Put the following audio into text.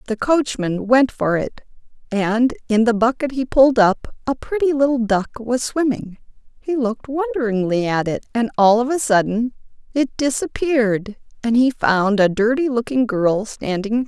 The coachman went for it, and in the bucket he pulled up, a pretty little duck was swimming. He looked wonderingly at it, and all of a sudden it disappeared, and he found a dirty-looking girl standing